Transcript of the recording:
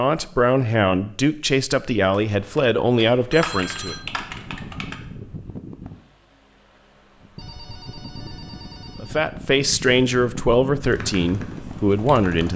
gaunt brown hound Duke chased up the alley had fled only out of deference to it. A fat-faced stranger of 12 or 13 who had wandered into